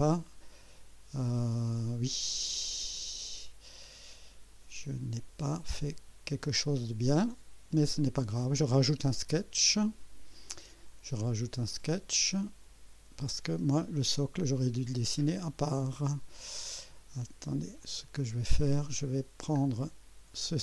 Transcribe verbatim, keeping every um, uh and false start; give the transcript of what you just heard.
pas. Euh, oui, je n'ai pas fait quelque chose de bien, mais ce n'est pas grave. Je rajoute un sketch. Je rajoute un sketch parce que moi, le socle, j'aurais dû le dessiner à part. Attendez, ce que je vais faire, je vais prendre ce